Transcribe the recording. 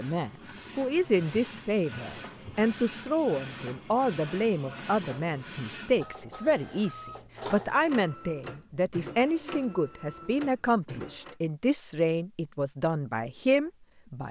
the man who is in disfavor, and to throw on him all the blame of other men's mistakes is very easy. But I maintain that if anything good has been accomplished in this reign, it was done by him, by